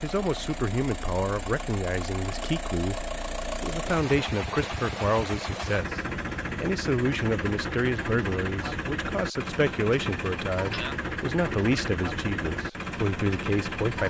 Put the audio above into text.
His almost superhuman power of recognizing this key clue was the foundation of Christopher Quarles' success, and his solution of the mysterious burglaries, which caused such speculation for a time, was not the least of his achievements. Going through the case point by